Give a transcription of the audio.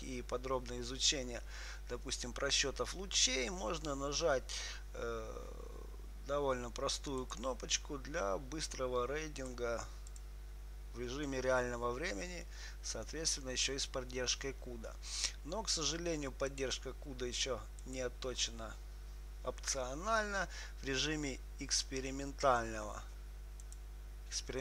и подробное изучение, допустим, просчетов лучей, можно нажать довольно простую кнопочку для быстрого рейдинга в режиме реального времени, соответственно, еще и с поддержкой CUDA. Но, к сожалению, поддержка CUDA еще не отточена опционально в режиме экспериментального